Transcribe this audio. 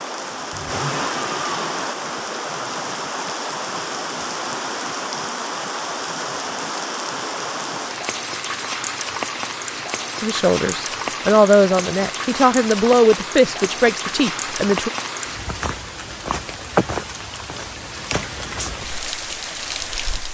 To the shoulders, and all those on the neck. He taught him the blow with the fist which breaks the teeth, and the